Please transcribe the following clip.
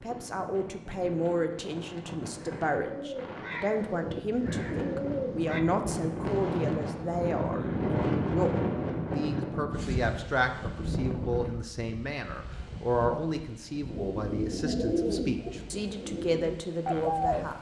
Perhaps I ought to pay more attention to Mr. Burridge. I don't want him to think we are not so cordial as they are in New York. Beings perfectly abstract are perceivable in the same manner, or are only conceivable by the assistance of speech. Proceeded together to the door of the house.